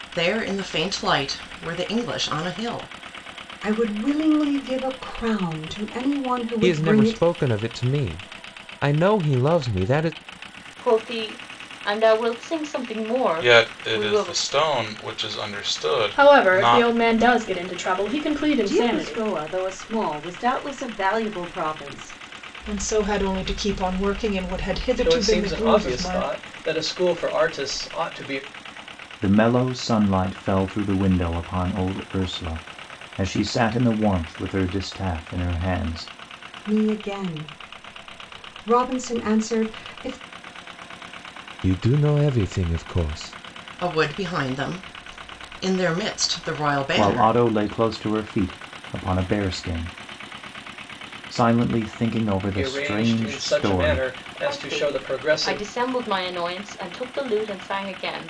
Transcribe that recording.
There in the faint light were the English on a hill. I would willingly give a crown to anyone who would bring it. He has never spoken of it to me. I know he loves me, that is... Quoth he, and thou wilt sing something more. Yet it is the stone which is understood. However, if the old man does get into trouble, he can plead insanity. Diegoskoa, though a small, was doubtless a valuable province. And so had only to keep on working in what had hitherto been the groove of my... So it seems an obvious thought that a school for artists ought to be... The mellow sunlight fell through the window upon old Ursula, as she sat in the warmth with her distaff in her hands. Me again. Robinson answered, if... You do know everything, of course. A wood behind them. In their midst, the royal banner. While Otto lay close to her feet upon a bearskin, silently thinking over the strange story. As to show the progressive... I dissembled my annoyance and took the lute and sang again.